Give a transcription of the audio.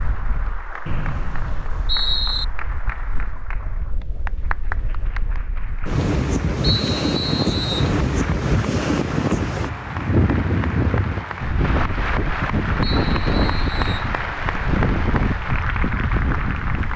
(no speech)